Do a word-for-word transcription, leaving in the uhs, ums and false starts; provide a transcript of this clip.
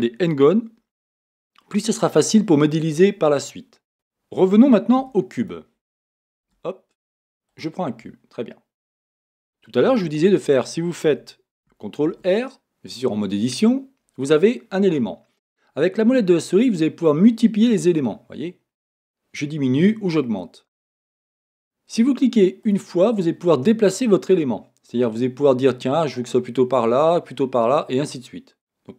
des n-gon, plus ce sera facile pour modéliser par la suite. Revenons maintenant au cube. Hop, je prends un cube, très bien. Tout à l'heure, je vous disais de faire, si vous faites contrôle R, sur en mode édition, vous avez un élément. Avec la molette de la souris, vous allez pouvoir multiplier les éléments, voyez. Je diminue ou j'augmente. Si vous cliquez une fois, vous allez pouvoir déplacer votre élément. C'est-à-dire vous allez pouvoir dire, tiens, je veux que ce soit plutôt par là, plutôt par là, et ainsi de suite. Donc